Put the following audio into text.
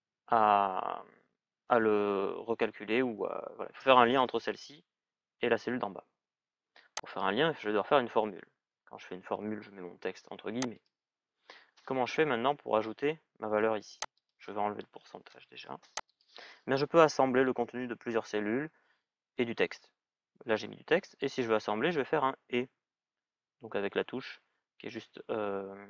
à le recalculer, ou voilà, il faut faire un lien entre celle-ci et la cellule d'en bas. Pour faire un lien, je vais devoir faire une formule. Quand je fais une formule, je mets mon texte entre guillemets. Comment je fais maintenant pour ajouter ma valeur ici? Je vais enlever le pourcentage déjà. Mais je peux assembler le contenu de plusieurs cellules et du texte. Là j'ai mis du texte, et si je veux assembler, je vais faire un « et ». Donc avec la touche qui est juste